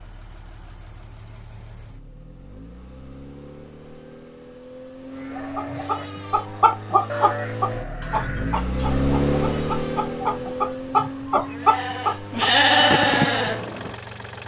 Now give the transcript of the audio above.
(no speech)